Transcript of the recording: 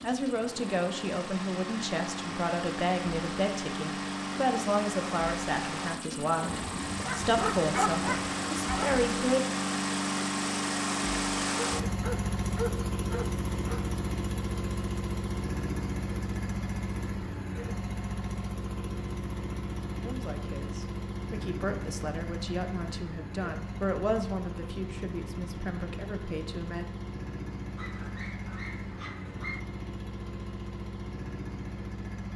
As we rose to go, she opened her wooden chest and brought out a bag made of bed ticking, about as long as a flour sack and half as wide, stuffed full of something. It's very good. Sounds like his. Ricky burnt this letter, which he ought not to have done, for it was one of the few tributes Miss Pembroke ever paid to a man.